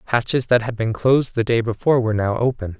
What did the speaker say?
Hatches that had been closed the day before were now open.